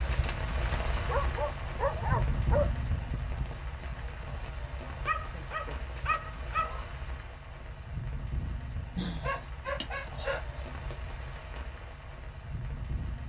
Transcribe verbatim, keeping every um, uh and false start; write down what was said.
(no speech)